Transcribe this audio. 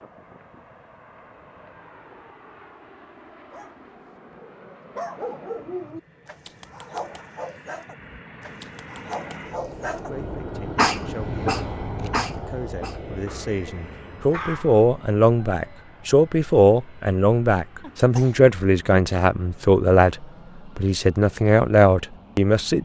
Of this season. Short before and long back. Short before and long back. Something dreadful is going to happen, thought the lad, but he said nothing out loud. You must sit